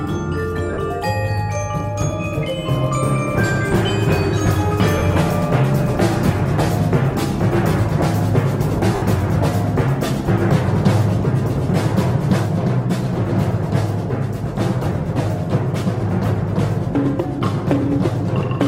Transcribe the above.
(no speech)